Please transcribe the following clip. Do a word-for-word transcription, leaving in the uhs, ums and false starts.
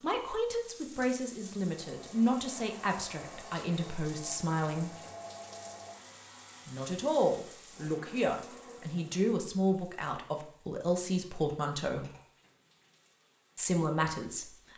My acquaintance with braces is limited, not to say abstract, I interposed, smiling. Not at all. Look here. And he drew a small book out of Elsy's portmanteau. Similar matters.